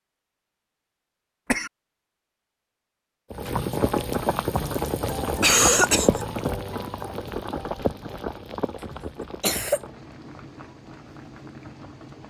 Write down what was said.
(no speech)